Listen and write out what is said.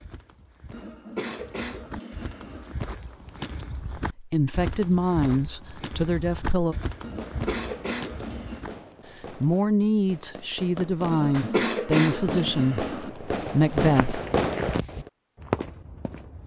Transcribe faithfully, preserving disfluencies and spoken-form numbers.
Infected minds to their deaf pillow. More needs she the divine than the physician. Macbeth.